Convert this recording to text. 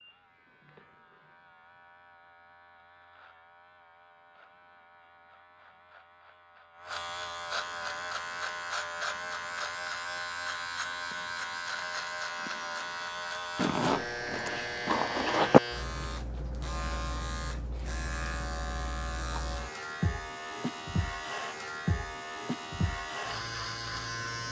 (no speech)